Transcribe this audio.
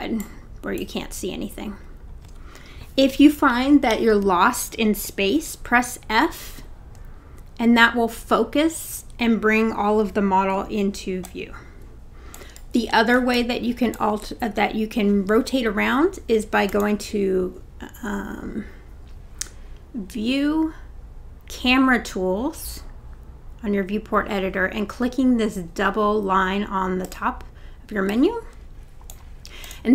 where you can't see anything. If you find that you're lost in space, press F, and that will focus and bring all of the model into view. The other way that you can rotate around is by going to View, Camera Tools on your viewport editor and clicking this double line on the top of your menu.